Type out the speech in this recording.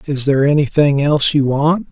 Is there anything else you want?